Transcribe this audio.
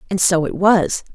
And so it was.